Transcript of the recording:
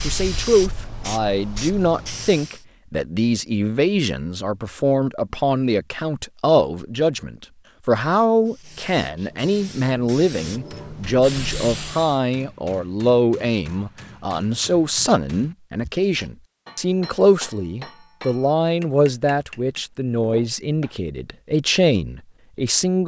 To say truth, I do not think that these evasions are performed upon the account of judgment. For how can any man living judge of high or low aim on so sudden an occasion? Seen closely, the line was that which the noise indicated, a chain, a single